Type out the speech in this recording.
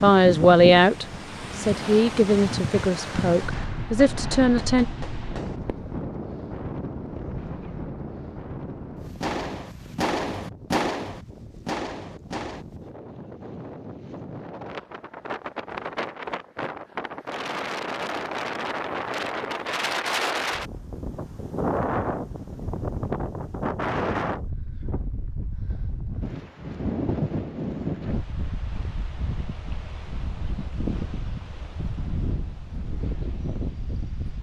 "Fire's welly out," said he, giving it a vigorous poke, as if to turn attention.